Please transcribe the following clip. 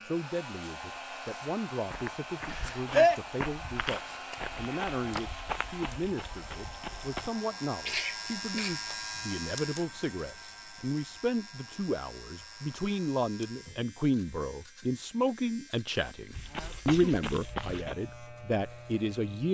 So deadly is it that one drop is sufficient to produce fatal results, and the manner in which she administered it was somewhat novel. She produced the inevitable cigarettes, and we spent the 2 hours between London and Queenborough in smoking and chatting. You remember, I added, that it is a year